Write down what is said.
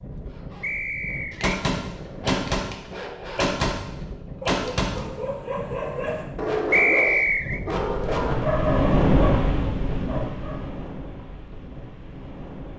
(no speech)